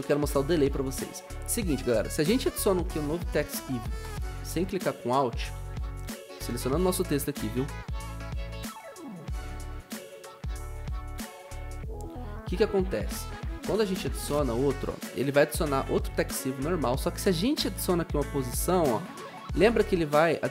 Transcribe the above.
eu quero mostrar o delay para vocês. Seguinte, galera, se a gente adiciona aqui um novo text give sem clicar com Alt, selecionando nosso texto aqui, viu? O que acontece? Quando a gente adiciona outro, ó, ele vai adicionar outro text give normal, só que se a gente adiciona aqui uma posição, ó, lembra que ele vai